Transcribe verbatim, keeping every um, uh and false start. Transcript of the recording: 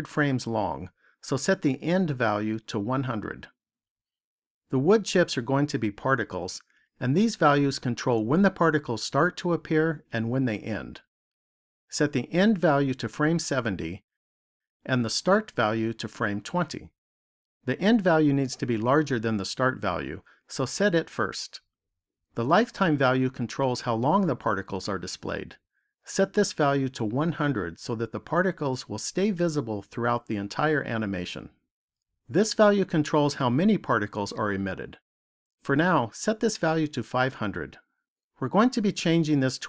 frames long, so set the end value to one hundred. The wood chips are going to be particles, and these values control when the particles start to appear and when they end. Set the end value to frame seventy and the start value to frame twenty. The end value needs to be larger than the start value, so set it first. The lifetime value controls how long the particles are displayed. Set this value to one hundred so that the particles will stay visible throughout the entire animation. This value controls how many particles are emitted. For now, set this value to five hundred. We're going to be changing this to